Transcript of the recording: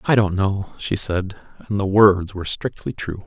"I don't know," she said, and the words were strictly true.